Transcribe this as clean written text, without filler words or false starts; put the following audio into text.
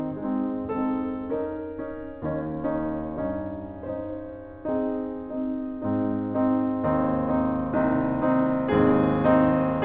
(no speech)